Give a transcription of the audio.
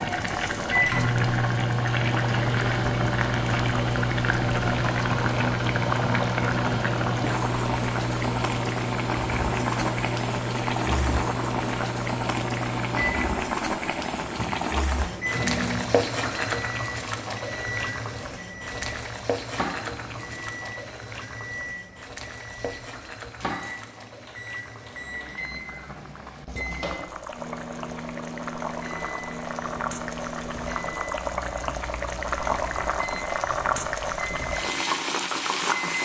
(no speech)